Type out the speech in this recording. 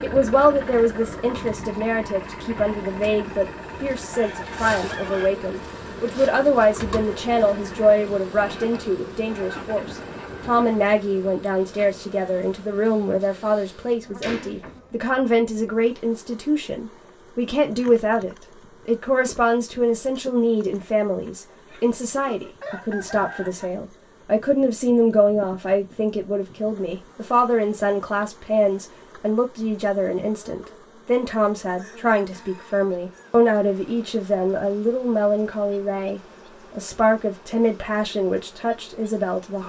It was well that there was this interest of narrative to keep under the vague but fierce sense of triumph over Wakem, which would otherwise have been the channel his joy would have rushed into with dangerous force. Tom and Maggie went downstairs together into the room where their father's place was empty. The convent is a great institution. We can't do without it. It corresponds to an essential need in families, in society. I couldn't stop for the sale. I couldn't have seen them going off. I think it would have killed me. The father and son clasped hands and looked at each other an instant. Then Tom said, trying to speak firmly, "Shone out of each of them a little melancholy ray, a spark of timid passion which touched Isabel to the